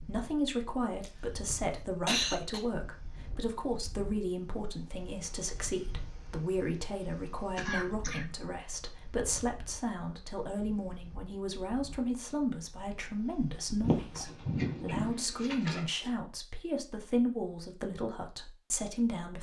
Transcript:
Nothing is required but to set the right way to work. But of course, the really important thing is to succeed. The weary tailor required no rocking to rest, but slept sound till early morning, when he was roused from his slumbers by a tremendous noise. Loud screams and shouts pierced the thin walls of the little hut, set him down